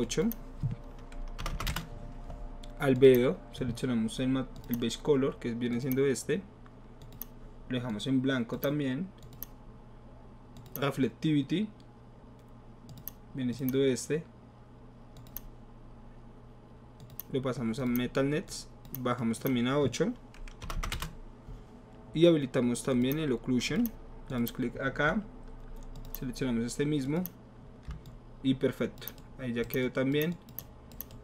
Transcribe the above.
8. Albedo, seleccionamos el beige color, que viene siendo este, lo dejamos en blanco también. Reflectivity, viene siendo este, lo pasamos a Metal Nets, bajamos también a 8 y habilitamos también el Occlusion. Damos clic acá, seleccionamos este mismo y perfecto, ahí ya quedó también.